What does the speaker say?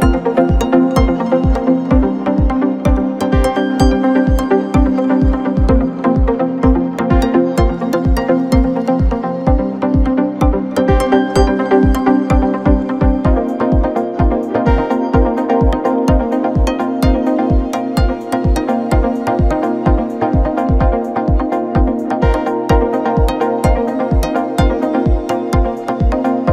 (no speech)